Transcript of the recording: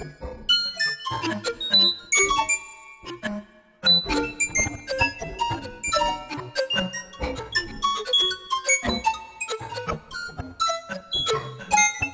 (no speech)